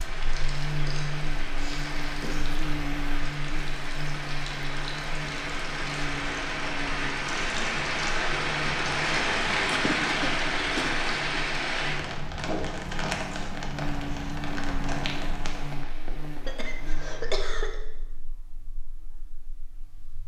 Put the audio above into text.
(no speech)